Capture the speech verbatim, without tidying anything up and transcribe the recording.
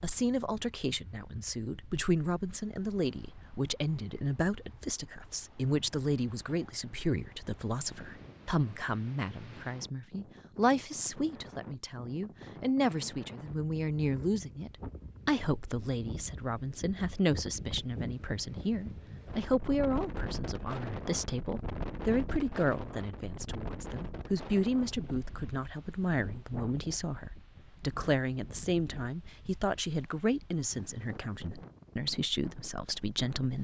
A scene of altercation now ensued between Robinson and the lady, which ended in a bout at fisticuffs, in which the lady was greatly superior to the philosopher. "Come, come, madam," cries Murphy, "life is sweet, let me tell you, and never sweeter than when we are near losing it." "I hope the lady," said Robinson, "hath no suspicion of any person here. I hope we are all persons of honour at this table." A very pretty girl then advanced towards them, whose beauty Mister Booth could not help admiring the moment he saw her, declaring at the same time he thought she had great innocence in her countenance. Who shewed themselves to be gentlemen